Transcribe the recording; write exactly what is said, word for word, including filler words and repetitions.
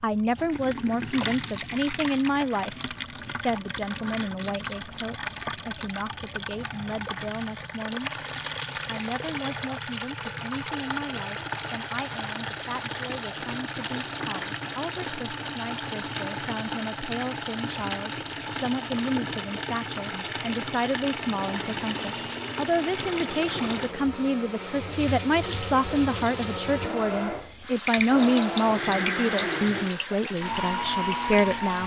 "I never was more convinced of anything in my life," said the gentleman in the white waistcoat, as he knocked at the gate and read the bill next morning. "I never was more convinced of anything in my life than I am that that boy will come to be called." Oliver Twist's ninth birthday found him a pale, thin child, somewhat diminutive in stature, and decidedly small in circumference. Although this invitation was accompanied with a curtsy that might have softened the heart of a churchwarden, it by no means mollified the beadle. "Used me lately, but I shall be spared it now,"